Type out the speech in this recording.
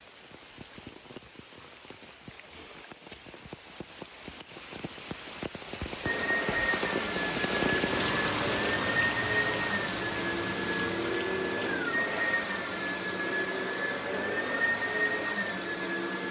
(no speech)